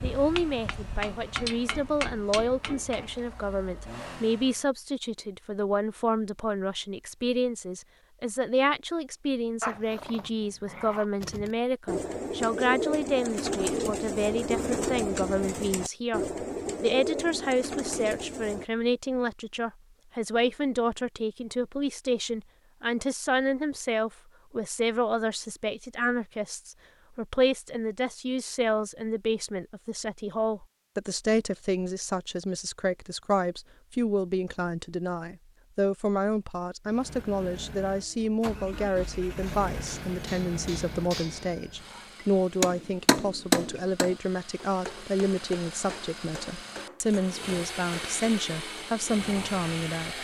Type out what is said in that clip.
The only method by which a reasonable and loyal conception of government may be substituted for the one formed upon Russian experiences is that the actual experience of refugees with government in America shall gradually demonstrate what a very different thing government means here. The editor's house was searched for incriminating literature, his wife and daughter taken to a police station, and his son and himself, with several other suspected anarchists, were placed in the disused cells in the basement of the City Hall. That the state of things is such as Mrs. Craik describes, few will be inclined to deny, though for my own part I must acknowledge that I see more vulgarity than vice in the tendencies of the modern stage, nor do I think it possible to elevate dramatic art by limiting its subject matter. Symonds' view is bound to censure have something charming about it.